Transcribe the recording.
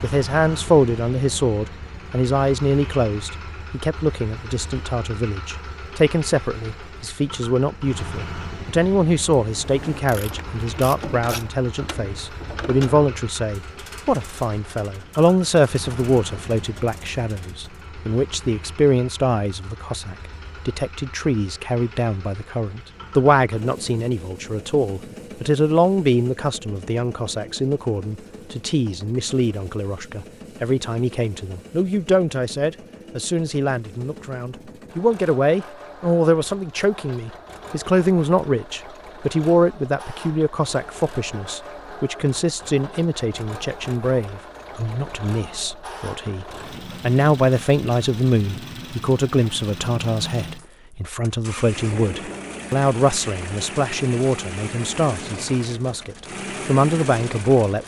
With his hands folded under his sword, and his eyes nearly closed, he kept looking at the distant Tartar village. Taken separately, his features were not beautiful, but anyone who saw his stately carriage and his dark-browed, intelligent face would involuntarily say, "What a fine fellow!" Along the surface of the water floated black shadows, in which the experienced eyes of the Cossack detected trees carried down by the current. The wag had not seen any vulture at all, but it had long been the custom of the young Cossacks in the cordon to tease and mislead Uncle Eroshka every time he came to them. "No, you don't," I said, as soon as he landed and looked round. "You won't get away." "Oh, there was something choking me." His clothing was not rich, but he wore it with that peculiar Cossack foppishness which consists in imitating the Chechen brave. "Oh, not to miss," thought he. And now by the faint light of the moon he caught a glimpse of a Tartar's head in front of the floating wood. A loud rustling and a splash in the water made him start and seize his musket. From under the bank a boar leapt